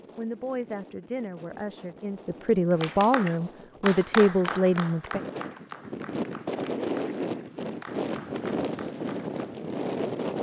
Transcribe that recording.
When the boys after dinner were ushered into the pretty little ballroom, where the tables laden with